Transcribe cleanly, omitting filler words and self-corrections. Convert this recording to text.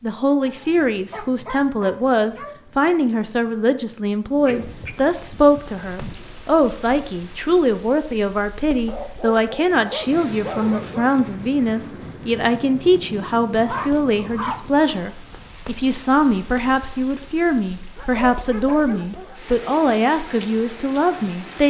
the holy Ceres, whose temple it was, finding her so religiously employed, thus spoke to her. O Psyche, truly worthy of our pity, though I cannot shield you from the frowns of Venus, yet I can teach you how best to allay her displeasure. If you saw me, perhaps you would fear me, perhaps adore me, but all I ask of you is to love me.